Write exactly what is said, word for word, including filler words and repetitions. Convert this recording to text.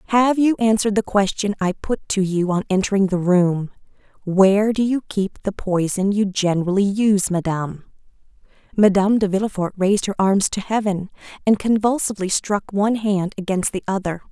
Have you answered the question I put to you on entering the room? Where do you keep the poison you generally use, madame? Madame de Villefort raised her arms to heaven and convulsively struck one hand against the other.